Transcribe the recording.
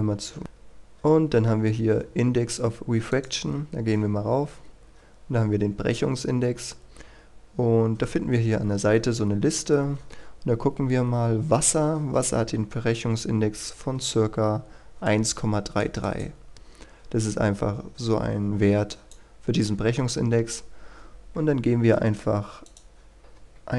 mal zu. Und dann haben wir hier Index of Refraction, da gehen wir mal rauf. Und da haben wir den Brechungsindex. Und da finden wir hier an der Seite so eine Liste. Und da gucken wir mal Wasser. Wasser hat den Brechungsindex von ca. 1,33. Das ist einfach so ein Wert für diesen Brechungsindex. Und dann gehen wir einfach